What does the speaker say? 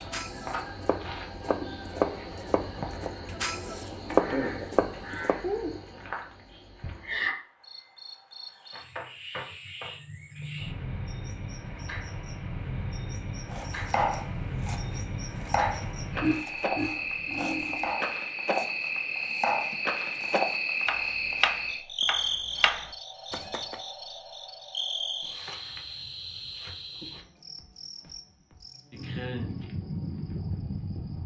4:30